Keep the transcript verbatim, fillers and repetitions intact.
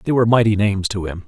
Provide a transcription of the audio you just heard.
They were mighty names to him.